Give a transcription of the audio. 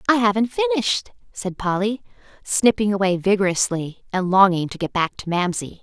"I haven't finished," said Polly, snipping away vigorously and longing to get back to Mamsie.